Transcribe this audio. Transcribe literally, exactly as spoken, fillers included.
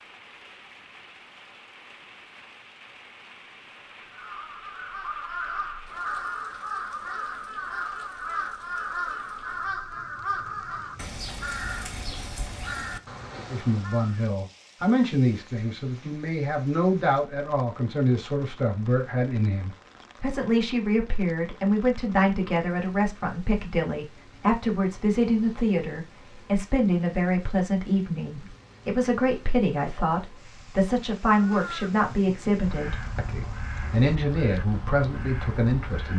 From Bun Hill. I mention these things so that you may have no doubt at all concerning the sort of stuff Bert had in him. Presently she reappeared, and we went to dine together at a restaurant in Piccadilly, afterwards visiting the theatre, and spending a very pleasant evening. It was a great pity, I thought, that such a fine work should not be exhibited. An engineer who presently took an interest in